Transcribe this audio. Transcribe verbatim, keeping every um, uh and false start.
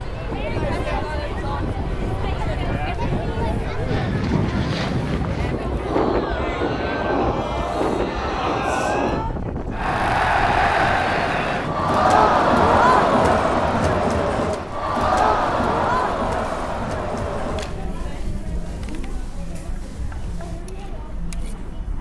(no speech)